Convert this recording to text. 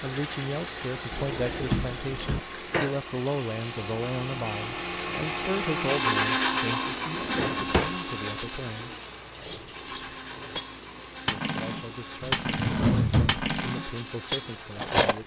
On reaching elsewhere to Poindexter's plantation, he left the lowlands of Oreona and spurred his old mare, Princess Lusita, into the upper plains. This fall shall discharge me from the burden and the painful circumstances in which